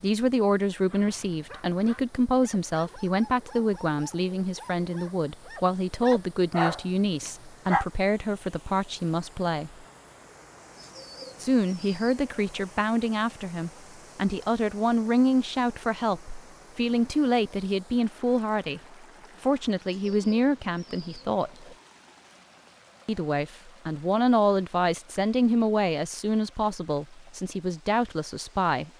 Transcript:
These were the orders Reuben received, and when he could compose himself, he went back to the wigwams, leaving his friend in the wood, while he told the good news to Eunice, and prepared her for the part she must play. Soon he heard the creature bounding after him, and he uttered one ringing shout for help, feeling too late that he had been foolhardy. Fortunately, he was nearer camp than he thought. The wife, and one and all advised sending him away as soon as possible, since he was doubtless a spy,